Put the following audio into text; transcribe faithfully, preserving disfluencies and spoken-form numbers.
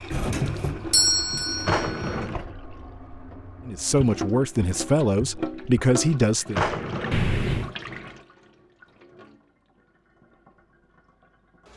And is so much worse than his fellows because he does things.